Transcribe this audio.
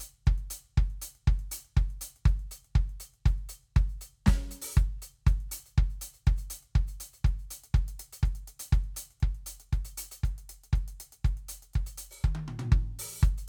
(no speech)